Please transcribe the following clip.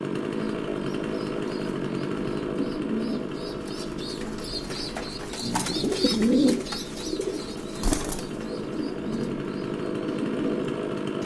(no speech)